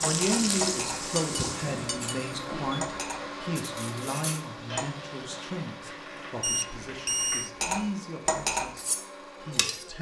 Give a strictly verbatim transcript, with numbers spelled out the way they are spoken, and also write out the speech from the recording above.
On the end of its floating head he lays quiet, gives me relying on mental strength, while his position is easy of access. He is